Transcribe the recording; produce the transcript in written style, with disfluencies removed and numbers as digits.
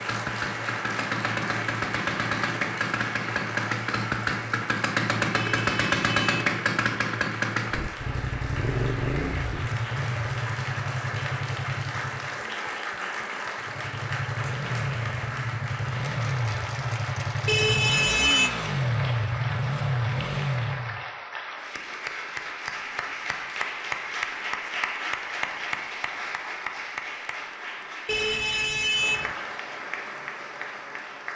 (no speech)